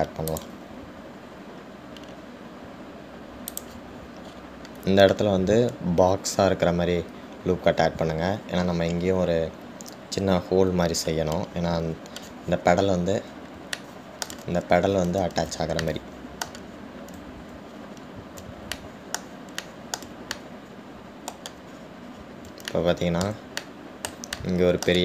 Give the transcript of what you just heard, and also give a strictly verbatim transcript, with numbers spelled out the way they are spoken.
Add பண்ணலாம். இந்த இடத்துல வந்து பாக்ஸாக இருக்கிற மாதிரி லூப் கட் ஆட் பண்ணுங்கள். ஏன்னா நம்ம இங்கேயும் ஒரு சின்ன ஹோல் மாதிரி செய்யணும். ஏன்னா இந்த பெடல் வந்து இந்த பெடல் வந்து அட்டாச் ஆகிற மாதிரி. இப்போ பார்த்தீங்கன்னா இங்கே ஒரு பெரிய